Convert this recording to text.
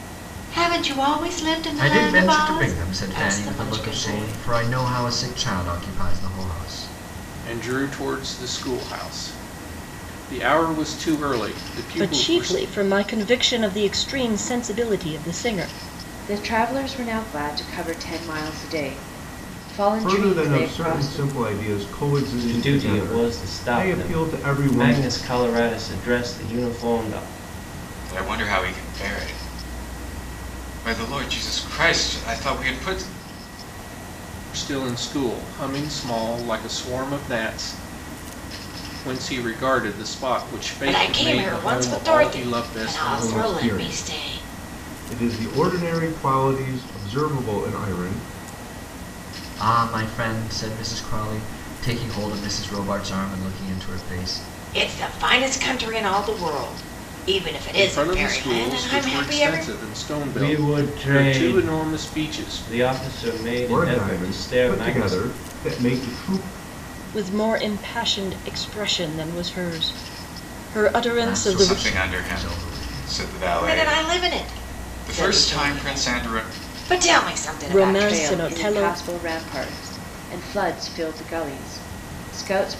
Haven't you always lived in the land of Oz? I didn't venture to bring them, said Fanny with a look of shame, for I know how a sick child occupies the whole house. And drew towards the schoolhouse. The hour was too early. But chiefly from my conviction of the extreme sensibility of the singer. The travelers were now glad to cover 10 miles a day. Fallen trees lay across simple ideas coexisting. The duty it was to stop them. They appealed to everyone. Magnus Coloradus addressed the uniformed. But I wonder how he can bear it. By the Lord Jesus Christ, I thought we had put... Still in school, humming small like a swarm of gnats, whence he regarded the spot which fate had made the home of all he loved best. Let me stay. It is the ordinary qualities observable in iron. Ah, my friend, said Mrs. Crawley, taking hold of Mrs. Robarts' arm and looking into her face. It's the finest country in all the world. Even if it is in fairyland, and I'm happy every... We would trade 2 enormous beaches. The officer made an effort to stare together that make the troop with more impassioned expression than was hers. Her utterance of the something under him, said the valet. Where did I live in it? The first time Prince Andrew. But tell me something about Romance and Othello. Impassable ramparts and floods filled the gullies. Scouts